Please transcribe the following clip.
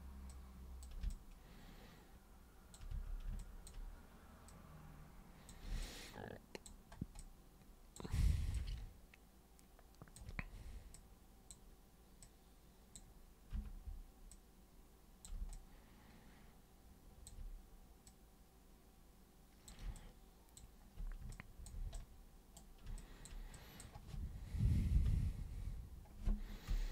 (no speech)